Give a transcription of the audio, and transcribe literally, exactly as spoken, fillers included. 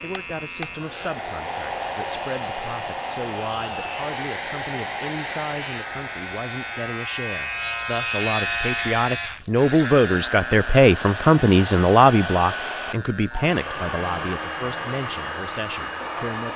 worked out a system of subcontract that spread the profits so wide that hardly a company of any size in the country wasn't getting a share. Thus, a lot of patriotic, noble voters got their pay from companies in the lobby block and could be panicked by the lobby at the first mention of recession.